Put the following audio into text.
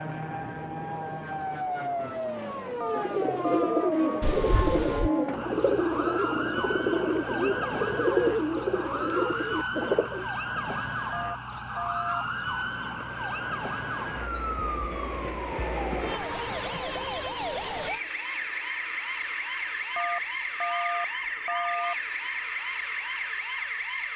(no speech)